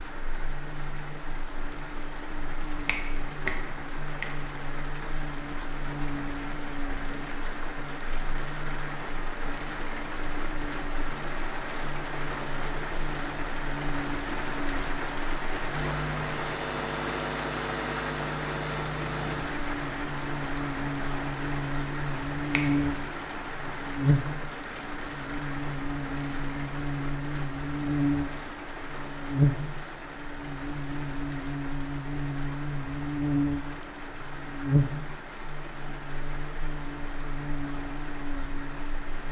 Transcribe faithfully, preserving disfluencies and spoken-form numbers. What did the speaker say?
Mm-hmm.